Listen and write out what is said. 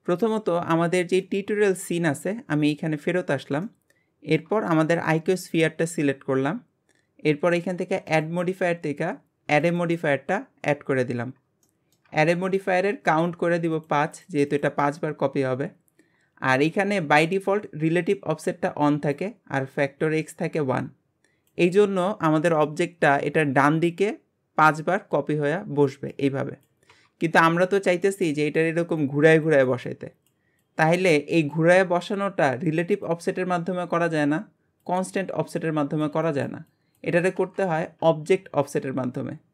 প্রথমত আমাদের যে টিউটোরিয়াল সিন আছে আমি এখানে ফেরত আসলাম, এরপর আমাদের আইকিউস্ফিয়ারটা সিলেক্ট করলাম, এরপর এখান থেকে অ্যাড মডিফায়ার থেকে অ্যারে মডিফায়ারটা অ্যাড করে দিলাম। অ্যারে মডিফায়ারের কাউন্ট করে দিব 5, যেহেতু এটা 5 বার কপি হবে। আর এখানে বাই ডিফল্ট রিলেটিভ অফসেটটা অন থাকে আর ফ্যাক্টর এক্স থাকে 1, এই জন্য আমাদের অবজেক্টটা এটার ডান দিকে 5 বার কপি হয়ে বসবে এইভাবে। কিন্তু আমরা তো চাইতেছি যে এটার এরকম ঘুরায় ঘুরায় বসাইতে, তাহলে এই ঘুরায় বসানোটা রিলেটিভ অফসেটের মাধ্যমে করা যায় না, কনস্ট্যান্ট অফসেটের মাধ্যমে করা যায় না, এটাতে করতে হয় অবজেক্ট অফসেটের মাধ্যমে।